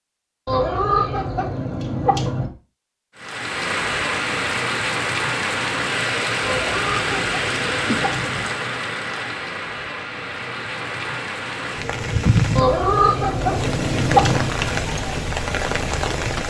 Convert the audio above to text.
(no speech)